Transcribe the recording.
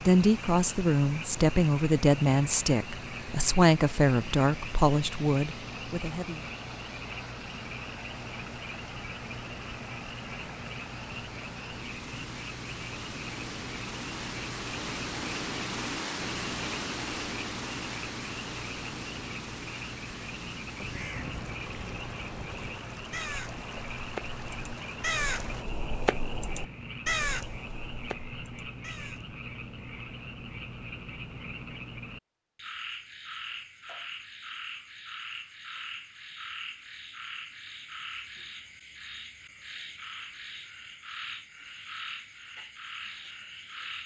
Dundee crossed the room, stepping over the dead man's stick, a swank affair of dark, polished wood, with a heavy